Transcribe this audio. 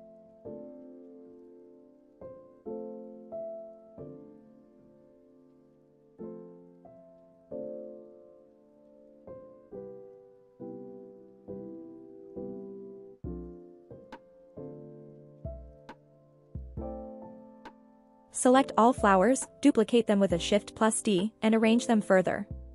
Select all flowers, duplicate them with a Shift+D, and arrange them further.